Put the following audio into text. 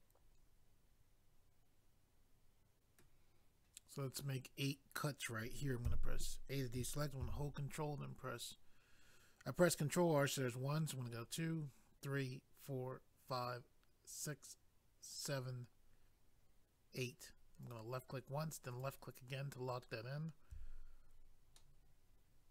So let's make 8 cuts right here. I'm going to press A to deselect. I'm going to hold Control, then I press Control R, so there's 1. So I'm going to go 2, 3, 4, 5, 6, 7, 8. I'm going to left click once, then left click again to lock that in.